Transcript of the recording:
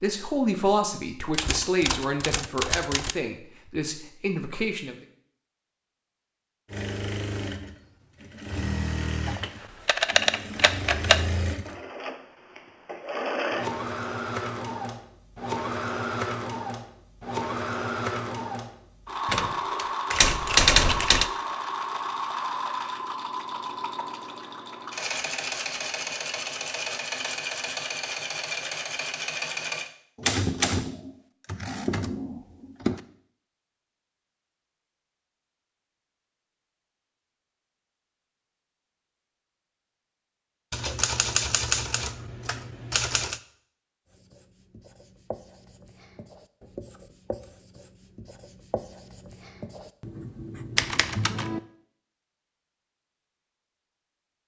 This holy philosophy, to which the slaves were indebted for everything, this invocation of the